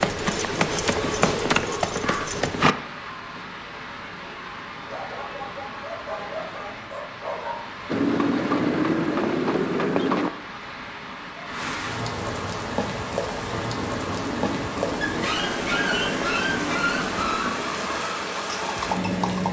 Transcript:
(no speech)